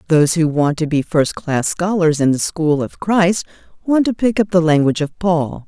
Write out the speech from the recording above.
Those who want to be first-class scholars in the school of Christ want to pick up the language of Paul.